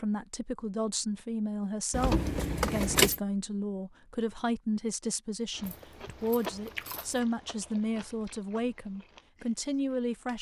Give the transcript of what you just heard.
from that typical Dodgson female herself against his going to law could have heightened his disposition towards it so much as the mere thought of Wakem, continually fresh